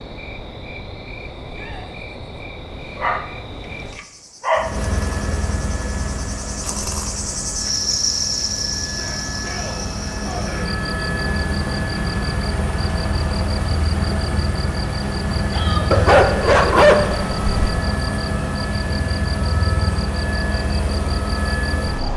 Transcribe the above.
(no speech)